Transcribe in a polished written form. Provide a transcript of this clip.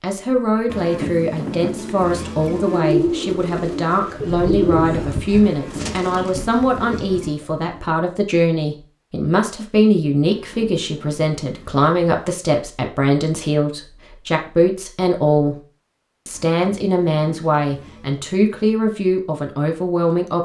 As her road lay through a dense forest all the way, she would have a dark, lonely ride of a few minutes, and I was somewhat uneasy for that part of the journey. It must have been a unique figure she presented, climbing up the steps at Brandon's heels, jackboots and all. Stands in a man's way, and too clear a view of an overwhelming